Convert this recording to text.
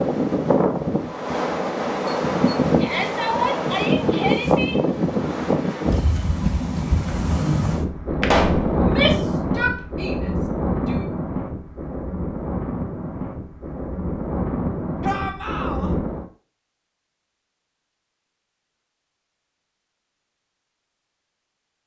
(no speech)